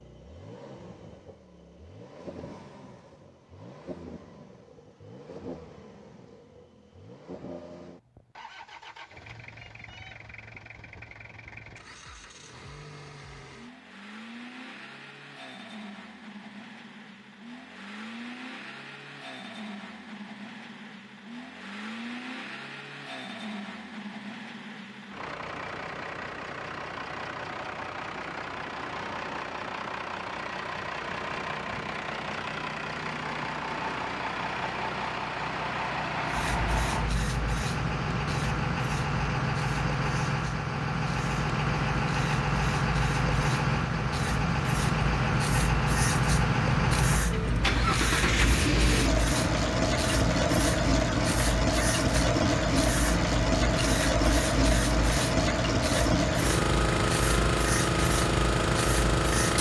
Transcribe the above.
(no speech)